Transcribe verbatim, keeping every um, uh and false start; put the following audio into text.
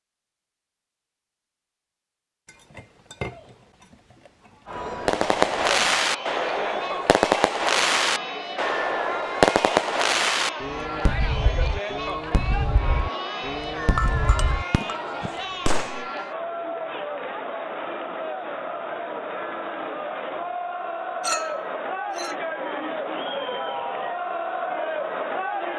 (no speech)